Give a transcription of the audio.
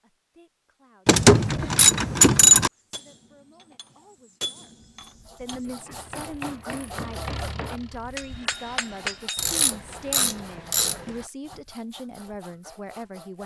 A thick cloud so that for a moment all was dark. Then the mist suddenly grew brighter, and Dottering's godmother was seen standing there. He received attention and reverence wherever he went.